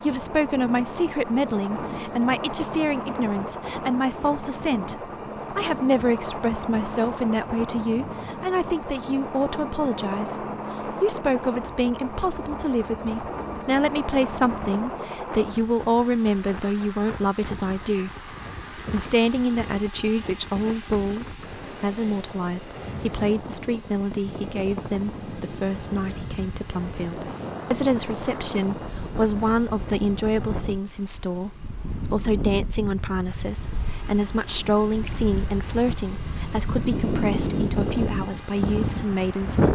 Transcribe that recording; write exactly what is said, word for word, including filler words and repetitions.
You have spoken of my secret meddling, and my interfering ignorance, and my false assent. I have never expressed myself in that way to you, and I think that you ought to apologize. You spoke of its being impossible to live with me. Now let me play something that you will all remember, though you won't love it as I do." And standing in the attitude which old Bull has immortalized, he played the street melody he gave them the first night he came to Plumfield. The President's reception was one of the enjoyable things in store, also dancing on Parnassus, and as much strolling, singing, and flirting as could be compressed into a few hours by youths and maidens